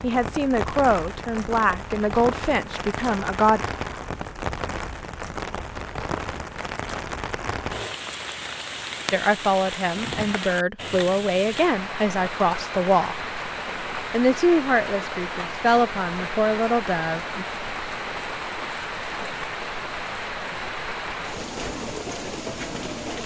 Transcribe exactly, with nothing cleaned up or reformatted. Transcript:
He had seen the crow turn black and the goldfinch become a god. I followed him, and the bird flew away again as I crossed the wall. And the two heartless creatures fell upon the poor little dove.